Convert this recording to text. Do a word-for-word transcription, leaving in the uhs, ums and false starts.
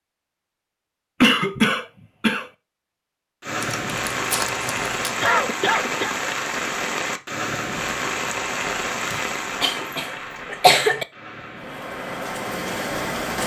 (no speech)